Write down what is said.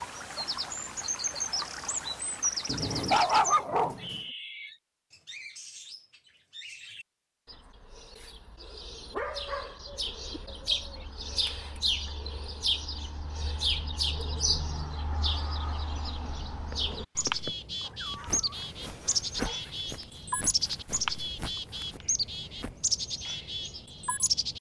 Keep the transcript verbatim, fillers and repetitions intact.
(no speech)